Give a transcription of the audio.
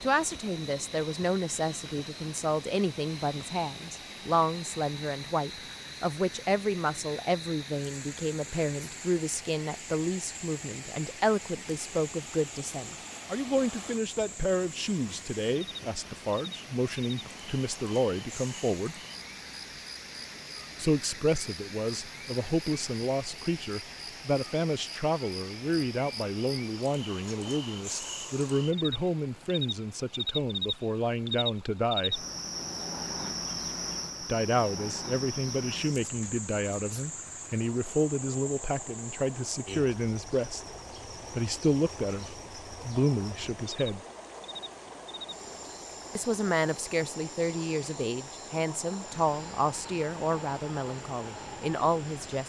To ascertain this, there was no necessity to consult anything but his hands, long, slender, and white, of which every muscle, every vein became apparent through the skin at the least movement, and eloquently spoke of good descent. "Are you going to finish that pair of shoes today?" asked Defarge, motioning to Mr. Lorry to come forward. So expressive it was of a hopeless and lost creature that a famished traveler, wearied out by lonely wandering in a wilderness, would have remembered home and friends in such a tone before lying down to die. Died out, as everything but his shoemaking did die out of him, and he refolded his little packet and tried to secure it in his breast. But he still looked at her, gloomily shook his head. This was a man of scarcely 30 years of age, handsome, tall, austere, or rather melancholy, in all his gestures.